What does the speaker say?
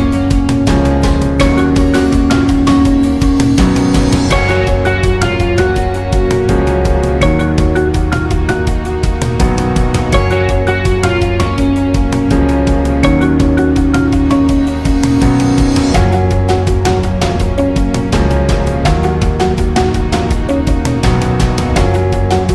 (no speech)